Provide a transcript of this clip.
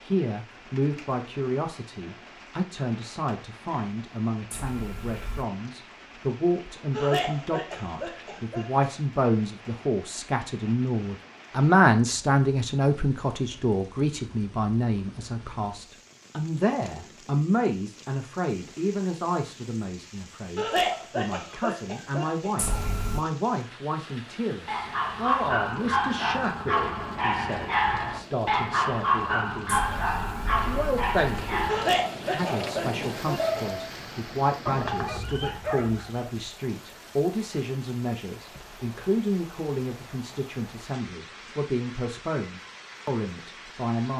Here, moved by curiosity, I turned aside to find, among a tangle of red fronds, the warped and broken dog-cart with the whitened bones of the horse scattered and gnawed. A man standing at an open cottage door greeted me by name as I passed. And there, amazed and afraid, even as I stood amazed and afraid, were my cousin and my wife, white and tearless. "Ah, Mr. Shackle," he said, starting slightly on "Well, thank you." Haggard's special constables with white badges stood at the corners of every street. All decisions and measures, including the calling of the Constituent Assembly, were being postponed or by a